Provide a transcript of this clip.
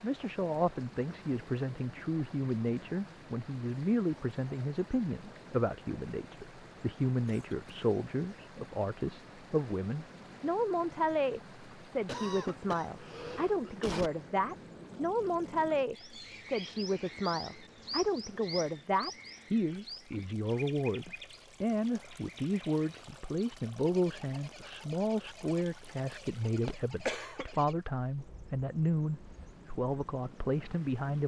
Mr. Shaw often thinks he is presenting true human nature when he is merely presenting his opinions about human nature. The human nature of soldiers, of artists, of women. Noel Montalais, said she with a smile. I don't think a word of that. Noel Montalais, said she with a smile. I don't think a word of that. Here is your reward. And with these words, he placed in Bobo's hands a small square casket made of ebony. Father Time, and at noon, 12 o'clock, placed him behind a